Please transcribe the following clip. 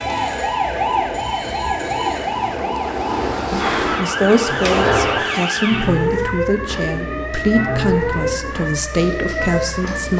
As those spirits passing from the to the chair plead conquest to the state of Kelsey's mind.